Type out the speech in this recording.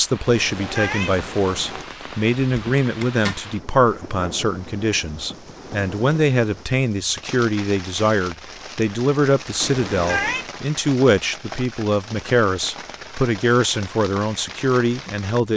the place should be taken by force, made an agreement with them to depart upon certain conditions. And when they had obtained the security they desired, they delivered up the citadel, into which the people of Machaerus put a garrison for their own security, and held it